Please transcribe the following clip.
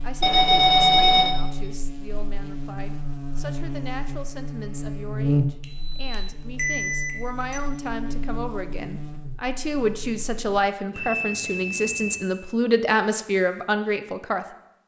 "I say nothing to dissuade you, Malchus," the old man replied. "Such are the natural sentiments of your age, and, methinks, were my own time to come over again, I too would choose such a life in preference to an existence in the polluted atmosphere of ungrateful Carthage.